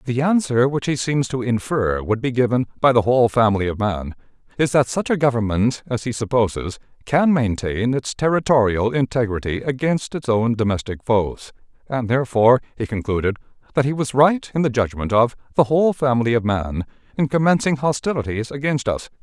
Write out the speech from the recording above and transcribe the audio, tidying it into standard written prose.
The answer which he seems to infer would be given by the whole family of man is that such a government, as he supposes, can maintain its territorial integrity against its own domestic foes, and therefore he concluded that he was right in the judgment of the whole family of man in commencing hostilities against us,